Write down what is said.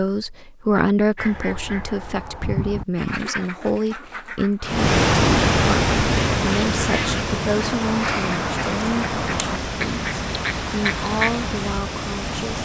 those who are under a compulsion to affect purity of manners and holy integrities of heart, and names such of those who voluntarily abstain from these things, being all the while conscious